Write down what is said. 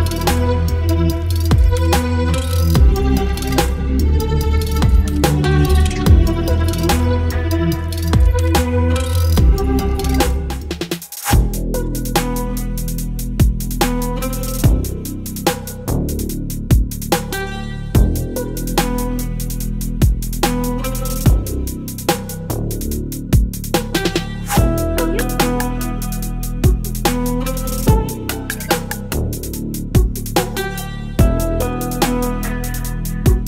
(no speech)